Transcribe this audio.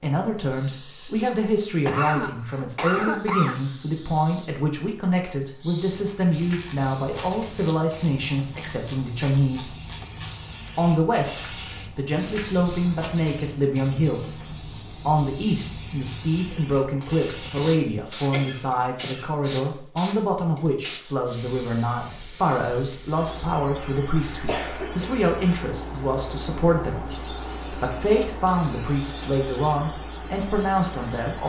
In other terms, we have the history of writing from its earliest beginnings to the point at which we connected with the system used now by all civilized nations excepting the Chinese. On the west, the gently sloping but naked Libyan hills. On the east, the steep and broken cliffs of Arabia form the sides of a corridor on the bottom of which flows the river Nile. Pharaohs lost power through the priesthood, whose real interest was to support them. But fate found the priests later on and pronounced on them